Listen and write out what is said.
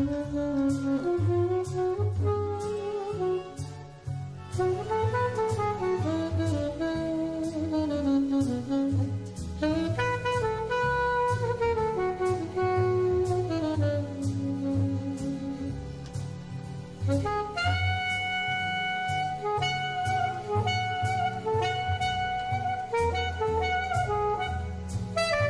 (no speech)